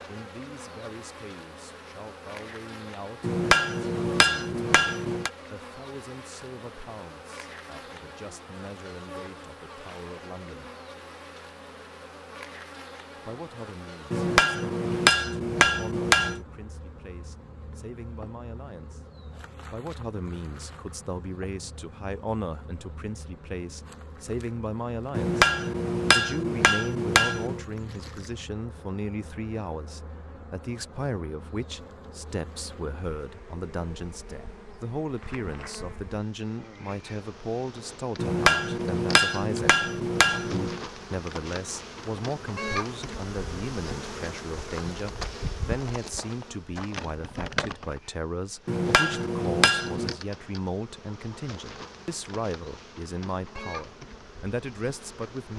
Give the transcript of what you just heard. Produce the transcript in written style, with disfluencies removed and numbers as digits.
In these various caves shalt thou weigh me out 1,000 silver pounds, after the just measure and weight of the Tower of London. By what other means to princely place, saving by my alliance? By what other means couldst thou be raised to high honor and to princely place, saving by my alliance? The Jew remained without altering his position for nearly 3 hours, at the expiry of which steps were heard on the dungeon stair. The whole appearance of the dungeon might have appalled a stouter heart than that of Isaac, who, nevertheless, was more composed under the imminent pressure of danger than he had seemed to be while affected by terrors of which the cause was as yet remote and contingent. This rival is in my power, and that it rests but with me